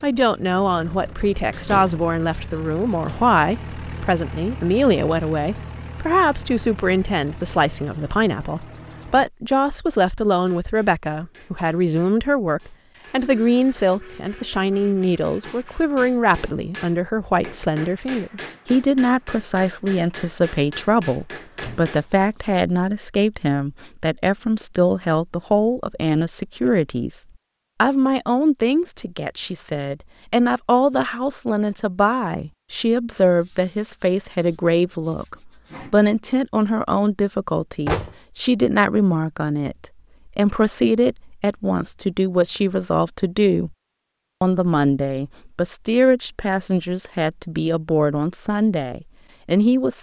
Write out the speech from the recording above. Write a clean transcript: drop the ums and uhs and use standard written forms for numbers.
I don't know on what pretext Osborne left the room or why. Presently, Amelia went away, perhaps to superintend the slicing of the pineapple. But Joss was left alone with Rebecca, who had resumed her work, and the green silk and the shining needles were quivering rapidly under her white, slender fingers. He did not precisely anticipate trouble, but the fact had not escaped him that Ephraim still held the whole of Anna's securities. "I've my own things to get," she said, "and I've all the house linen to buy." She observed that his face had a grave look, but intent on her own difficulties, she did not remark on it, and proceeded at once to do what she resolved to do on the Monday. But steerage passengers had to be aboard on Sunday, and he would